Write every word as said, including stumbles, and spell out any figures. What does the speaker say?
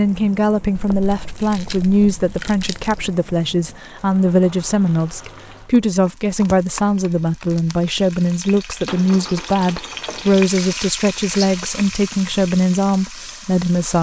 Then came galloping from the left flank with news that the French had captured the flèches and the village of Semenovsk. Kutuzov, guessing by the sounds of the battle and by Scherbanin's looks that the news was bad, rose as if to stretch his legs, and taking Scherbanin's arm, led him aside.